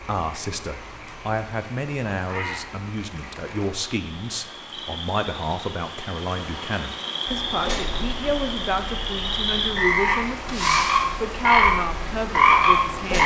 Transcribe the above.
Ah, sister, I have had many an hour's amusement at your schemes on my behalf about Caroline Buchanan. His pocket, Mitya was about to fling 200 rubles from the queen, but Kalganov covered it with his hand.